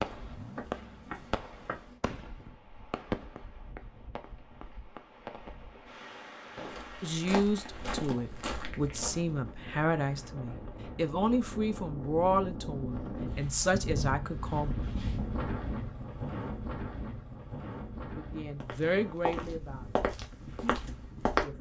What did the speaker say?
Used to it would seem a paradise to me, if only free from brawl and toil, and such as I could call mine. Began very greatly about it.